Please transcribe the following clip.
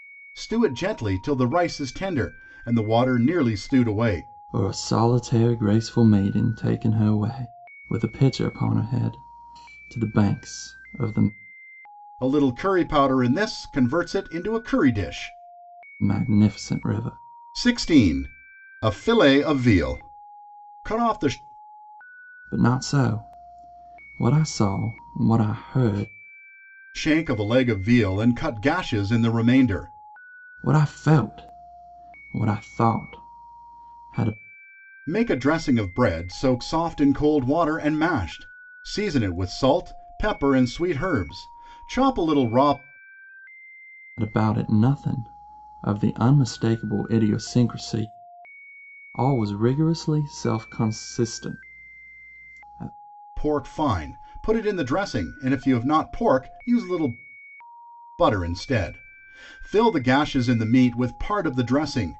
Stew it gently till the rice is tender and the water nearly stewed away. Or a solitary graceful maiden taking her way, with a pitcher upon her head, to the banks of the... A little curry powder in this converts it into a curry dish. Magnificent river. 16. A fillet of veal. Cut off the... But not so. What I saw and what I heard... Shank of a leg of veal and cut gashes in the remainder. What I felt, what I thought, had a... Make a dressing of bread soaked soft in cold water and mashed. Season it with salt, pepper, and sweet herbs. Chop a little raw... About it nothing of the unmistakable idiosyncrasy. All was rigorously self-consistent. Pork fine. Put it in the dressing, and if you have not pork, use a little butter instead. Fill the gashes in the meat with part of the dressing.